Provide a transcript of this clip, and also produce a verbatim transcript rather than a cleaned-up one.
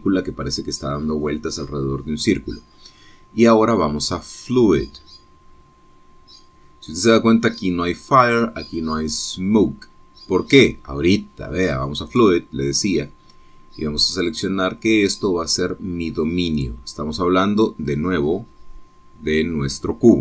que parece que está dando vueltas alrededor de un círculo. Y ahora vamos a Fluid. Si usted se da cuenta, aquí no hay Fire, aquí no hay Smoke. ¿Por qué? Ahorita, vea, vamos a Fluid, le decía. Y vamos a seleccionar que esto va a ser mi dominio. Estamos hablando de nuevo de nuestro cubo.